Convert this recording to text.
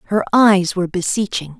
Her eyes were beseeching.